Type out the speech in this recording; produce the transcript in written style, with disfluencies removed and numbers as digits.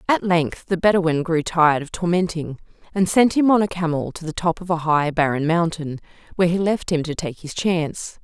At length the Bedouin grew tired of tormenting, and sent him on a camel to the top of a high barren mountain, where he left him to take his chance.